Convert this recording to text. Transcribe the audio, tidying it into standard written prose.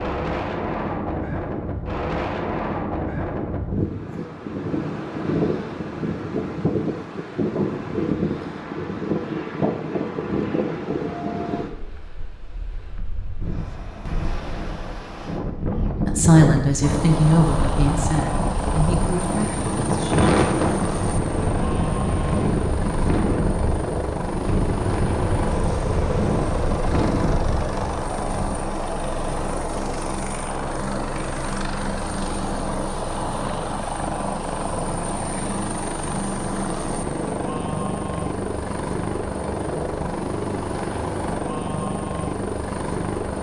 Silent, as if thinking over what he had said, and he grew fretful with shame.